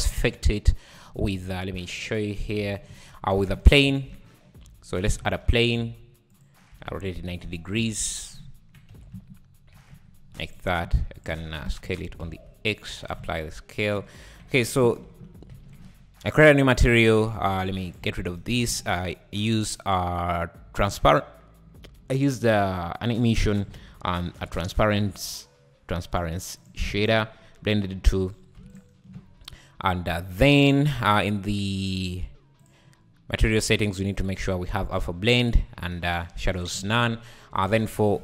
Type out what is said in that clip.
fix it with let me show you here with a plane. So let's add a plane, rotate it 90 degrees like that. I can scale it on the X, apply the scale. Okay, so I create a new material. Let me get rid of this. I use transparent. I use an emission and a transparent shader, blended the two, and then in the material settings we need to make sure we have alpha blend and shadows none. Then for